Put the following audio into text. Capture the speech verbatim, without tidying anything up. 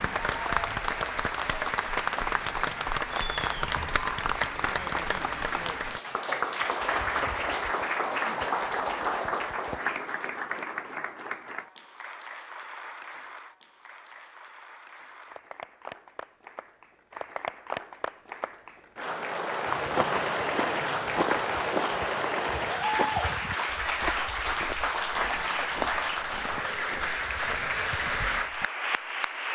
(no speech)